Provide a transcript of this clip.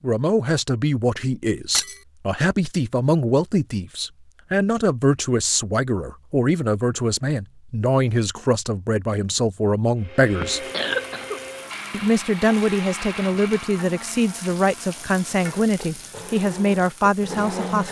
Rameau has to be what he is, a happy thief among wealthy thieves, and not a virtuous swaggerer or even a virtuous man, gnawing his crust of bread by himself or among beggars. Mr. Dunwoody has taken a liberty that exceeds the rights of consanguinity. He has made our father's house a hospital.